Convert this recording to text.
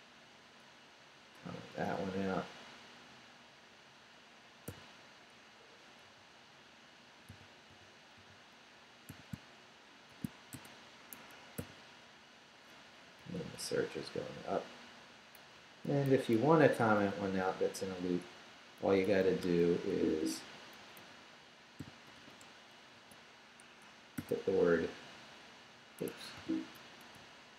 Cut that one out. And the search is going up. And if you want to comment one out that's in a loop, all you got to do is put the word, oops,